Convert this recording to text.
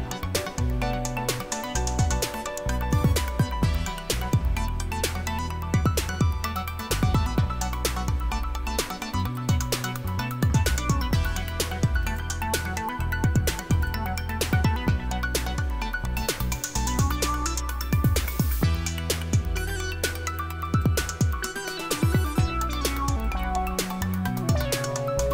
(no speech)